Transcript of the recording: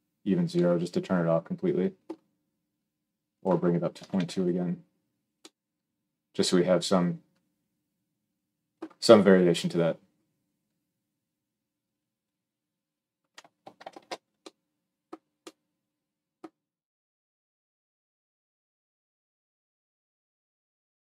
even 0 just to turn it off completely, or bring it up to 0.2 again, just so we have some variation to that.